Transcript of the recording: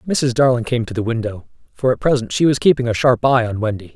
Mrs. Darling came to the window, for at present she was keeping a sharp eye on Wendy.